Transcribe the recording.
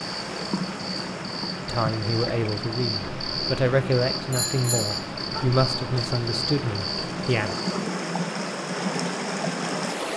time you were able to read, but I recollect nothing more. You must have misunderstood me, he added.